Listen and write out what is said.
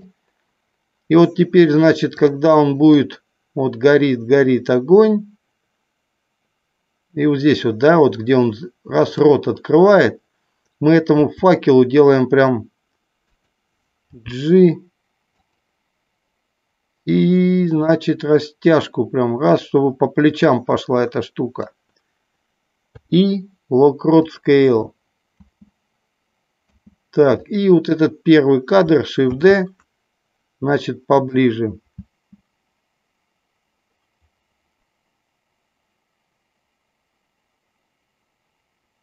И вот теперь, значит, когда он будет, вот горит огонь. И вот здесь вот, да, вот где он раз рот открывает, мы этому факелу делаем прям G. И, значит, растяжку прям раз, чтобы по плечам пошла эта штука. И Lock-Rod Scale. Так, и вот этот первый кадр, Shift-D, значит, поближе.